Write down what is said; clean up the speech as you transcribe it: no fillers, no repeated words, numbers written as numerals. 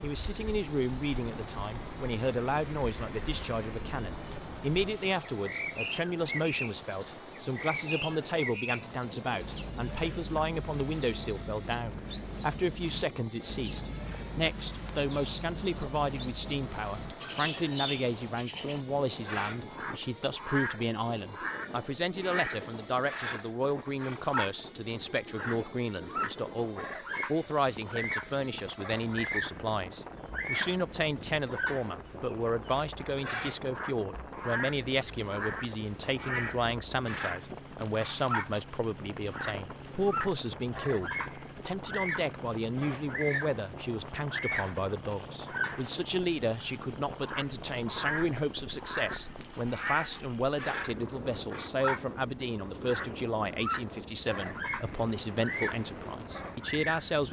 He was sitting in his room reading at the time when he heard a loud noise like the discharge of a cannon. Immediately afterwards, a tremulous motion was felt, some glasses upon the table began to dance about, and papers lying upon the windowsill fell down. After a few seconds it ceased. Next, though most scantily provided with steam power, Franklin navigated round Cornwallis's land, which he thus proved to be an island. I presented a letter from the directors of the Royal Greenland Commerce to the Inspector of North Greenland, Mr. Ulrich, authorising him to furnish us with any needful supplies. We soon obtained 10 of the former, but were advised to go into Disco Fjord, where many of the Eskimo were busy in taking and drying salmon trout, and where some would most probably be obtained. Poor Puss has been killed. Tempted on deck by the unusually warm weather, she was pounced upon by the dogs. With such a leader, she could not but entertain sanguine hopes of success when the fast and well-adapted little vessel sailed from Aberdeen on the 1st of July 1857 upon this eventful enterprise. We cheered ourselves